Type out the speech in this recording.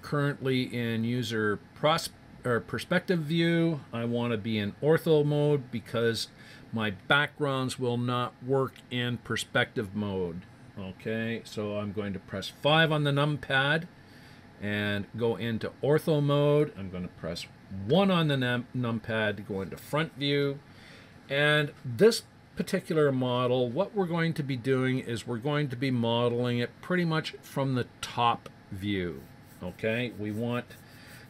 currently in user perspective view. I want to be in ortho mode because my backgrounds will not work in perspective mode. Okay, so I'm going to press 5 on the numpad and go into ortho mode. I'm going to press 1 on the numpad to go into front view. And this particular model, what we're going to be doing is we're going to be modeling it pretty much from the top view. Okay, we want